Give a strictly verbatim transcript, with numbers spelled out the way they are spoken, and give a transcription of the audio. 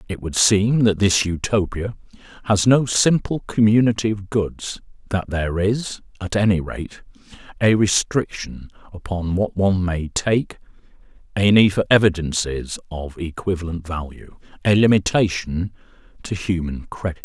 It would seem that this utopia has no simple community of goods, that there is, at any rate, a restriction upon what one may take, a need for evidences of equivalent value, a limitation to human credit.